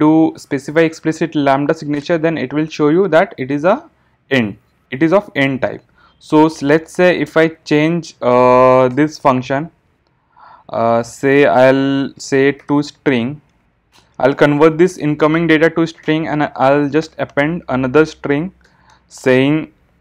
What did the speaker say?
to specify explicit lambda signature, then it will show you that it is a int. It is of int type. So let's say if I change this function, say I'll say to string, I'll convert this incoming data to string, and I'll just append another string saying